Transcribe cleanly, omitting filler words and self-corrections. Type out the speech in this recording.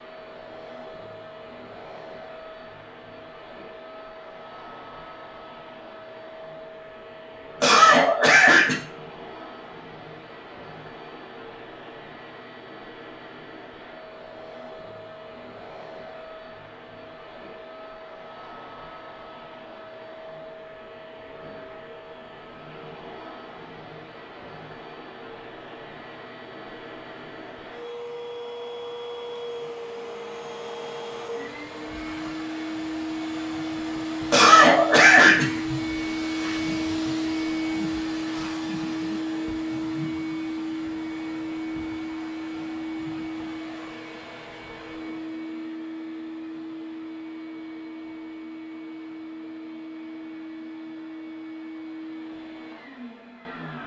(no speech)